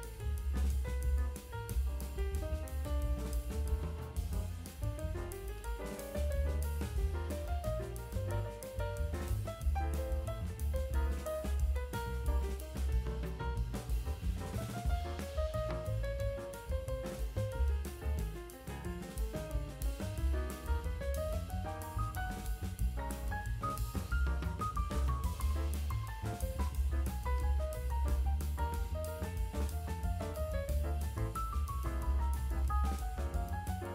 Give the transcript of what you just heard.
(no speech)